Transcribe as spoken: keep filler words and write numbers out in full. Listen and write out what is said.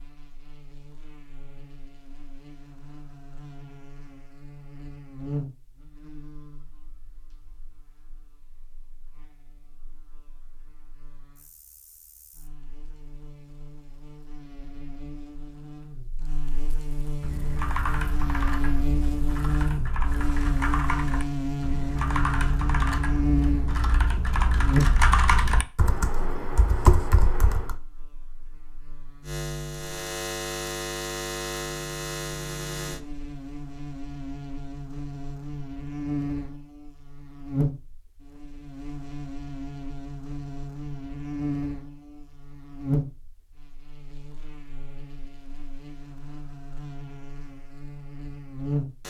Mm-hmm.